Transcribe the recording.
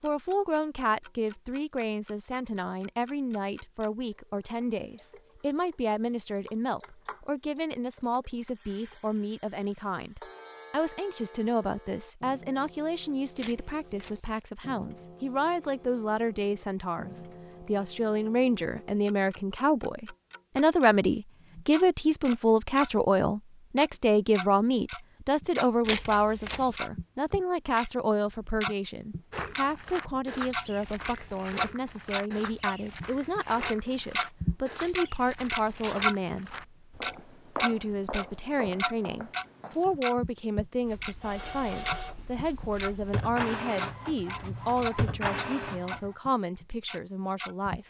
For a full-grown cat give 3 grains of santonine every night for a week or 10 days. It might be administered in milk, or given in a small piece of beef or meat of any kind. I was anxious to know about this, as inoculation used to be the practice with packs of hounds. He rides like those latter-day centaurs, the Australian ranger and the American cowboy. Another remedy: give a teaspoonful of castor oil. Next day give raw meat, dusted over with flowers of sulfur. Nothing like castor oil for purgation. Half the quantity of syrup of buckthorn, if necessary, may be added. It was not ostentatious, but simply part and parcel of the man, due to his Presbyterian training. Before war became a thing of precise science, the headquarters of an army head seethed with all the picturesque detail so common to pictures of martial life.